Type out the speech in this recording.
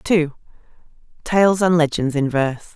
2. Tales and legends in verse.